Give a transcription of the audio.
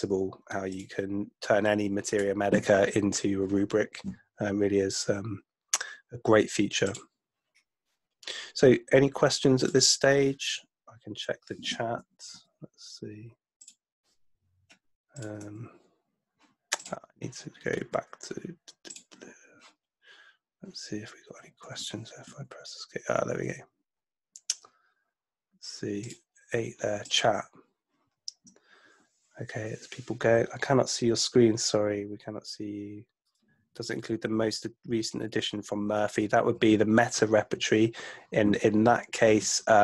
flexible how you can turn any materia medica into a rubric. Really is a great feature. So any questions at this stage? I can check the chat. Let's see. I need to go back to, let's see if we've got any questions. If I press escape, there we go. Let's see, 8 there, chat. Okay, it's people going. I cannot see your screen, sorry, we cannot see you. Does it include the most recent addition from Murphy? That would be the meta repertory. In that case,